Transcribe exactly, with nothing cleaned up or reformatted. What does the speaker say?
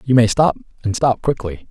You may stop and stop quickly.